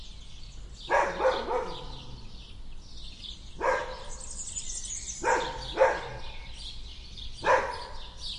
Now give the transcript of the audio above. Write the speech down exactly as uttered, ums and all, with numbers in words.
(no speech)